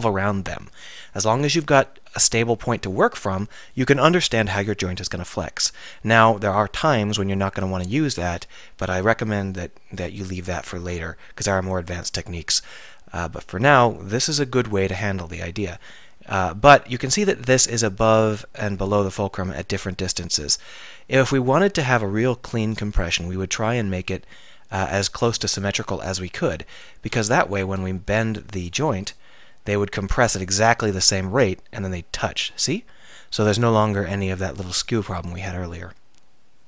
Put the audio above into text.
around them. As long as you've got a stable point to work from, you can understand how your joint is going to flex. Now, there are times when you're not going to want to use that, but I recommend that you leave that for later, because there are more advanced techniques. But for now, this is a good way to handle the idea. But you can see that this is above and below the fulcrum at different distances. If we wanted to have a real clean compression, we would try and make it as close to symmetrical as we could, because that way when we bend the joint, they would compress at exactly the same rate, and then they touch. See? So there's no longer any of that little skew problem we had earlier.